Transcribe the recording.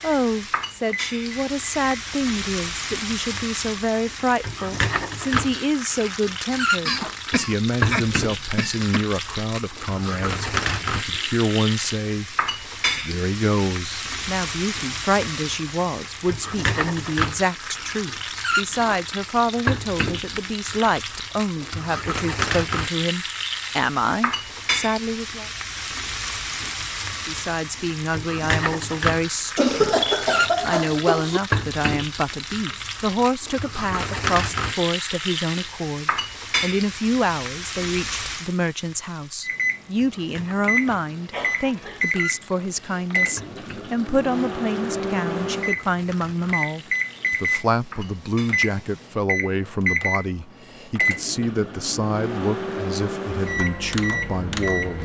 "Oh," said she, "what a sad thing it is that he should be so very frightful, since he is so good-tempered." As he imagined himself passing near a crowd of comrades, he could hear one say, "There he goes." Now Beauty, frightened as she was, would speak only the exact truth. Besides, her father had told her that the Beast liked only to have the truth spoken to him. "Am I?" sadly replied. "Besides being ugly, I am also very stupid. I know well enough that I am but a beast." The horse took a path across the forest of his own accord, and in a few hours they reached the merchant's house. Beauty, in her own mind, thanked the Beast for his kindness, and put on the plainest gown she could find among them all. The flap of the blue jacket fell away from the body. He could see that the side looked as if it had been chewed by wolves.